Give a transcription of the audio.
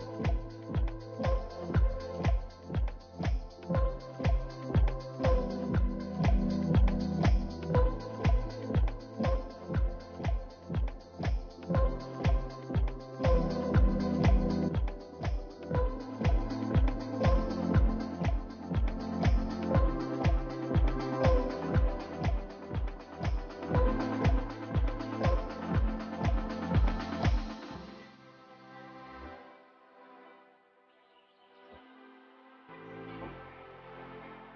(no speech)